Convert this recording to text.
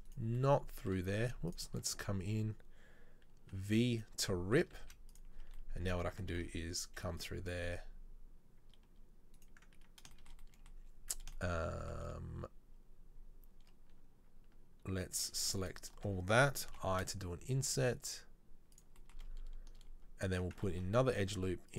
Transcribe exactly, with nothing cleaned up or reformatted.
not through there. Whoops, let's come in, V to rip, and now what I can do is come through there. Um, let's select all that, I to do an inset, and then we'll put another edge loop